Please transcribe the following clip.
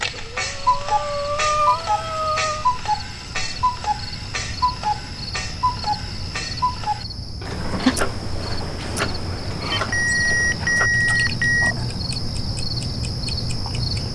(no speech)